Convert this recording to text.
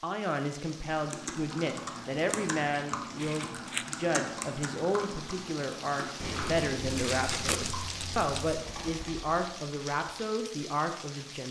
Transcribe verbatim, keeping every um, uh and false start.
Ion is compelled to admit that every man will judge of his own particular art better than the rhapsode. Oh, but is the art of the rhapsode the art of the